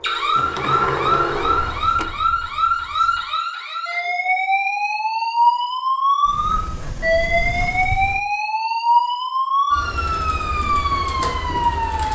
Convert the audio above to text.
(no speech)